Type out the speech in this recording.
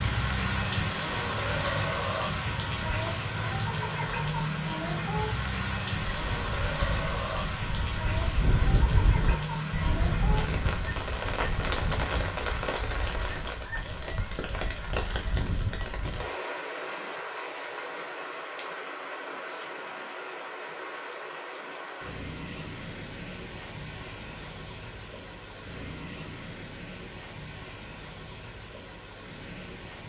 (no speech)